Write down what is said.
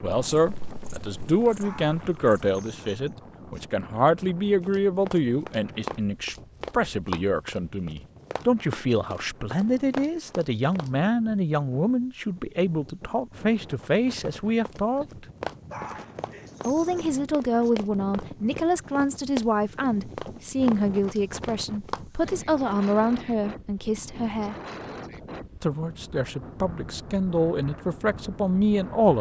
Well, sir, let us do what we can to curtail this visit, which can hardly be agreeable to you and is inexpressibly irksome to me. Don't you feel how splendid it is that a young man and a young woman should be able to talk face to face as we have talked?" Holding his little girl with one arm, Nicholas glanced at his wife and, seeing her guilty expression, put his other arm around her and kissed her hair. "Afterwards there's a public scandal and it reflects upon me and all